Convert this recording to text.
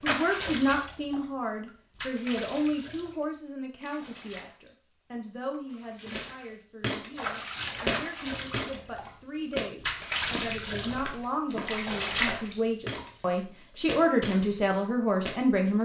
The work did not seem hard, for he had only 2 horses and a cow to see after, and though he had been hired for a year, the year consisted of but 3 days, so that it was not long before he received his wages. She ordered him to saddle her horse and bring him